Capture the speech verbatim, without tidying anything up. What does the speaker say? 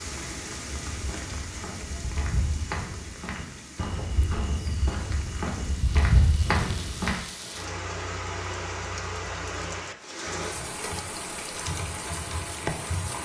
(no speech)